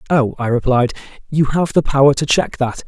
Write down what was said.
"Oh," I replied, "you have the power to check that.